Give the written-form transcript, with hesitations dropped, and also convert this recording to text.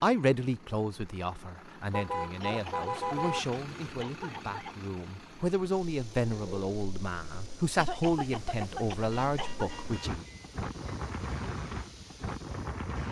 I readily closed with the offer, and entering an alehouse, we were shown into a little back room where there was only a venerable old man who sat wholly intent over a large book which he